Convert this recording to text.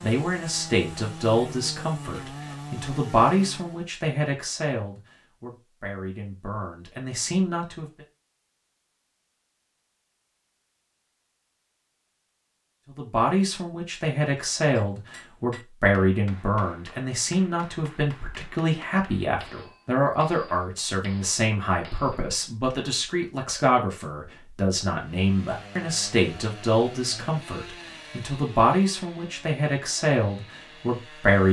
They were in a state of dull discomfort until the bodies from which they had exhaled were buried and burned, and they seemed not to have been particularly happy after. There are other arts serving the same high purpose, but the discreet lexicographer does not name them. In a state of dull discomfort until the bodies from which they had exhaled were buried